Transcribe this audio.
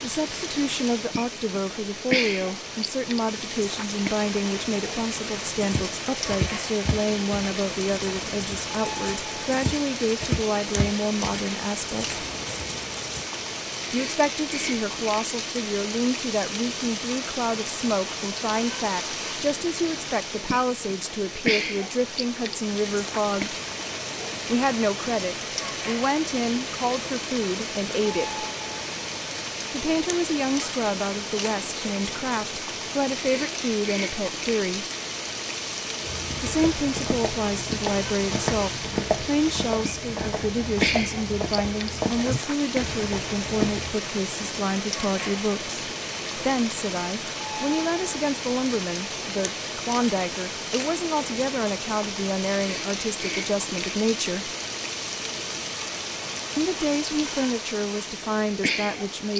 The substitution of the octavo for the folio, and certain modifications in binding which made it possible to stand books upright instead of laying one above the other with edges outward, gradually gave to the library a more modern aspect. You expected to see her colossal figure loom through that reeking blue cloud of smoke from frying fat, just as you expect the Palisades to appear through a drifting Hudson River fog. We had no credit. We went in, called for food, and ate it. The painter was a young scrub out of the West named Kraft, who had a favorite food and a pet theory. The same principle applies to the library itself. Plain shelves filled with good editions and good bindings are more truly decorative than ornate bookcases lined with tawdry books. Then, said I, when you led us against the lumberman, the Klondiker, it wasn't altogether on account of the unerring artistic adjustment of nature. In the days when furniture was defined as that which made